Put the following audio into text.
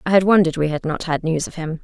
I had wondered we had not had news of him.